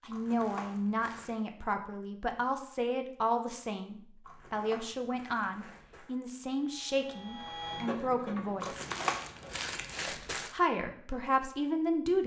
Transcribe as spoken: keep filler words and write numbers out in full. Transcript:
I know I am not saying it properly, but I'll say it all the same, Alyosha went on, in the same shaking and broken voice. Higher, perhaps even than duty.